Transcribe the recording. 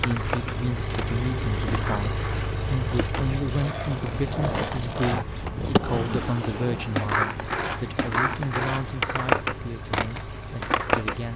instinctivamente angelical, and it only when in the bitterness of his grief he called upon the Virgin Mother that everything belonged inside appeared to him, and he stood again